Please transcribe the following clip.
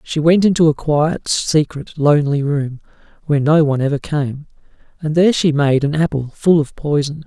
She went into a quiet, secret, lonely room where no one ever came, and there she made an apple full of poison.